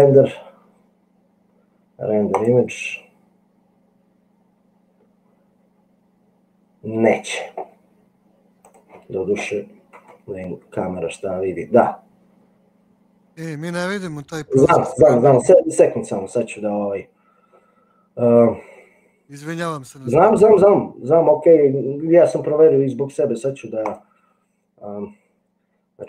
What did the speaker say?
render image. Neće. Doduše, da im kamera šta vidi. Da. Mi ne vidimo taj prozor. Znam, sekund samo, sad ću da izvinjavam se. Znam, ok, ja sam proverio i zbog sebe, sad ću da